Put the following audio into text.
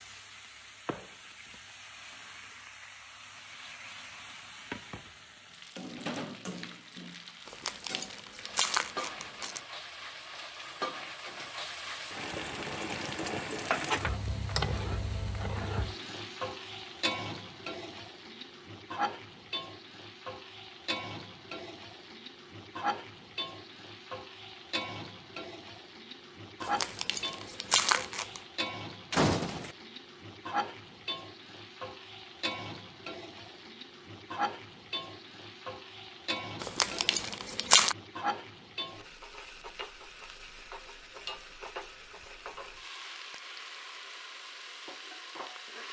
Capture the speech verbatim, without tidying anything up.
(no speech)